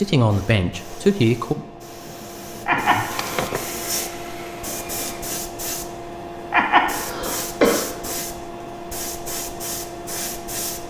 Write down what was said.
Sitting on the bench to hear